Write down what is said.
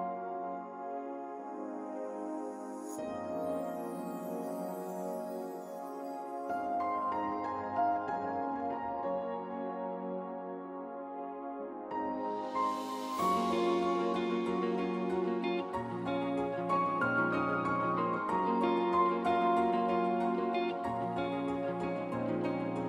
(no speech)